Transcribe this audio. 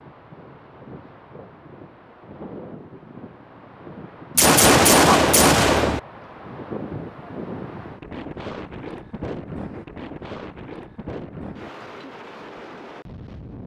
(no speech)